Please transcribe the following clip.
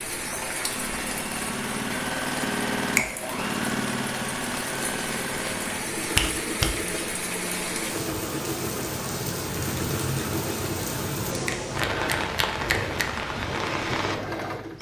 (no speech)